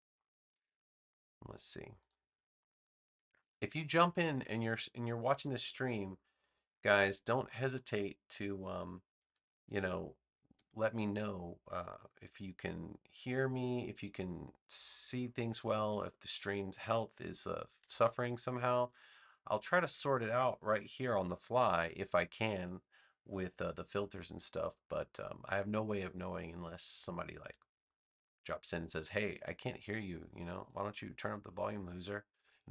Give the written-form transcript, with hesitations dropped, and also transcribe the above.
Let's see. If you jump in and you're watching this stream, guys, don't hesitate to you know, let me know if you can hear me, if you can see things well, if the stream's health is suffering somehow. I'll try to sort it out right here on the fly if I can with the filters and stuff, but I have no way of knowing unless somebody like drops in and says, hey, I can't hear you, you know, why don't you turn up the volume, loser?